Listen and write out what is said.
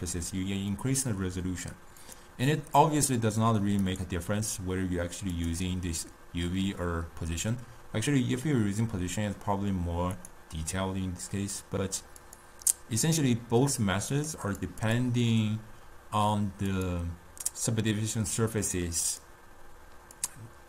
because you increase the resolution. And it obviously does not really make a difference whether you're actually using this UV or position. Actually, if you're using position, it's probably more detailed in this case, but essentially both methods are depending on the subdivision surfaces